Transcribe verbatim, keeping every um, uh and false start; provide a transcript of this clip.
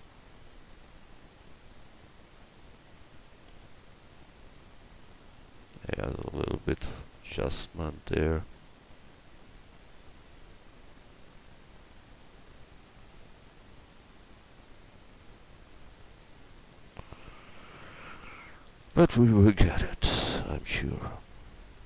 There's a little bit adjustment there. But we will get it, I'm sure.